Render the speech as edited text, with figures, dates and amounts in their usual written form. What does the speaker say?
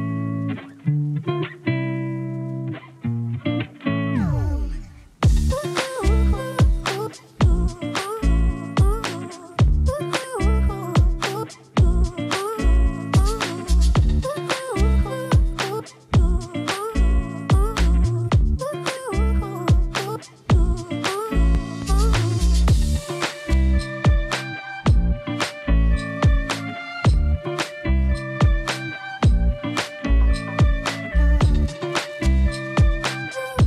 (no speech)